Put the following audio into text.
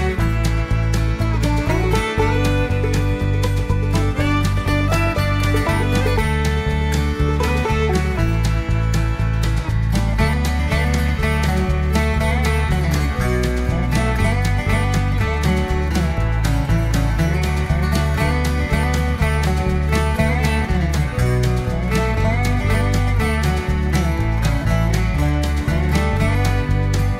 (no speech)